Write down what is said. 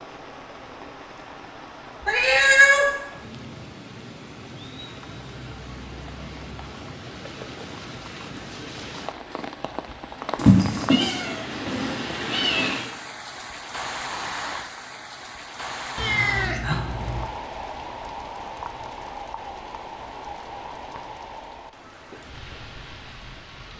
(no speech)